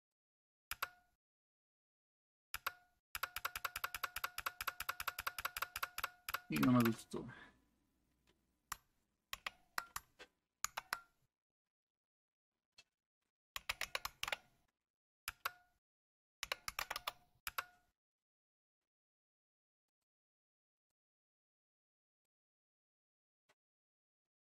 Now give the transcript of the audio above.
I no me gustó.